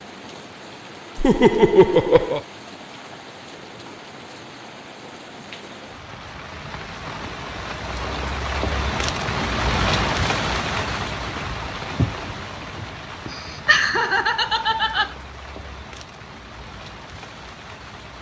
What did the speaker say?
(no speech)